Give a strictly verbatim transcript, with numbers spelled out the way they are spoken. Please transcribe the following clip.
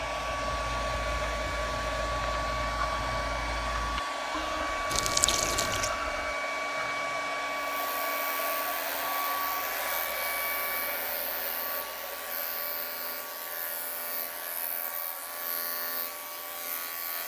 (no speech)